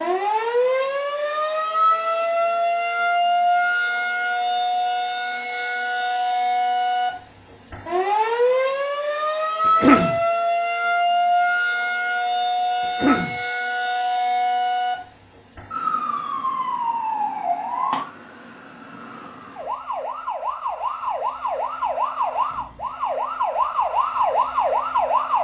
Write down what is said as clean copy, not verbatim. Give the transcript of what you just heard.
(no speech)